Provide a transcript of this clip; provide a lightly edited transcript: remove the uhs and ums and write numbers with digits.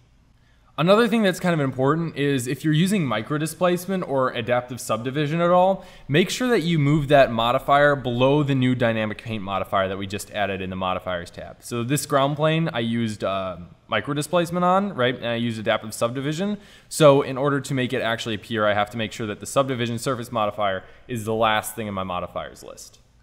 Another thing that's kind of important is if you're using micro displacement or adaptive subdivision at all, make sure that you move that modifier below the new dynamic paint modifier that we just added in the modifiers tab. So this ground plane I used micro displacement on, right? And I used adaptive subdivision. So in order to make it actually appear, I have to make sure that the subdivision surface modifier is the last thing in my modifiers list.